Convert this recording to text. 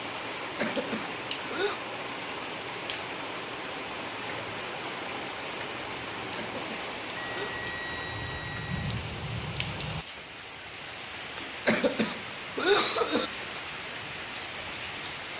(no speech)